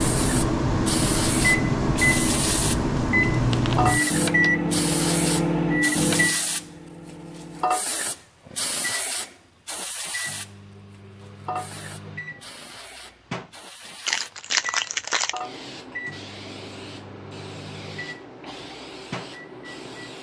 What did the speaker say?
(no speech)